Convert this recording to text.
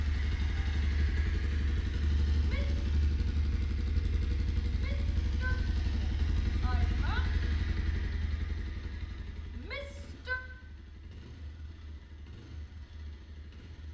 Mr.